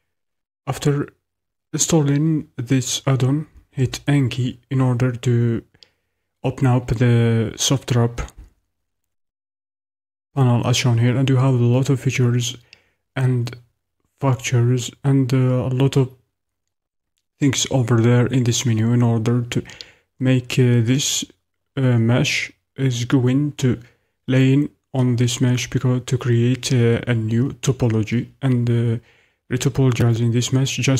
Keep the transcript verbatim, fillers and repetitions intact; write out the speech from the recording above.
After installing this add-on, hit N key in order to open up the SoftWrap panel as shown here, and you have a lot of features and factors and uh, a lot of things over there in this menu in order to make uh, this uh, mesh is going to laying on this mesh because to create uh, a new topology, and uh, the topology in this mesh just